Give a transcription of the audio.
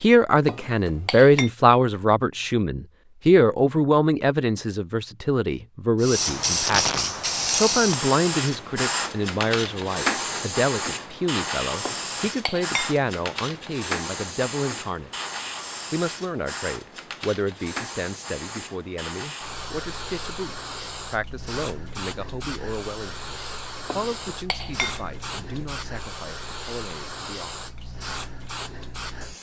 Here are the canon, buried in flowers of Robert Schumann. Here, overwhelming evidences of versatility, virility, and passion. Chopin blinded his critics and admirers alike. A delicate, puny fellow, he could play the piano on occasion like a devil incarnate. We must learn our trade, whether it be to stand steady before the enemy, or to stitch a boot. Practice alone can make a Hobie or a Wellington. Follow Kuczynski's advice and do not sacrifice the Polonaise to the opera.